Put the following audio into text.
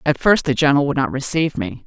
At first the general would not receive me.